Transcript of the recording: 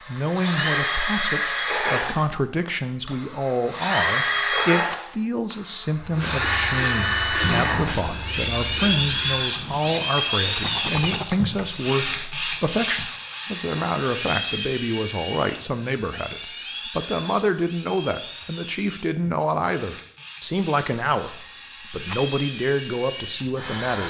Knowing what a posset of contradictions we all are, it feels a symptom of shame at the thought that our friend knows all our frailties and yet thinks us worth affection. As a matter of fact, the baby was all right. Some neighbor had it. But the mother didn't know that, and the chief didn't know it either. It seemed like an hour, but nobody dared go up to see what the matter